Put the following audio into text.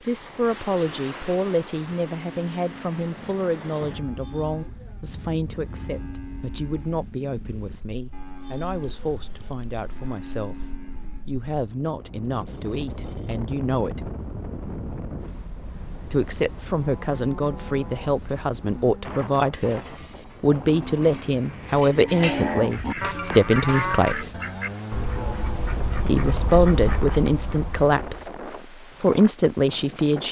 This for apology poor Letty, never having had from him fuller acknowledgment of wrong, was fain to accept. "But you would not be open with me, and I was forced to find out for myself. You have not enough to eat, and you know it." To accept from her cousin Godfrey the help her husband ought to provide her would be to let him, however innocently, step into his place. He responded with an instant collapse, for instantly she feared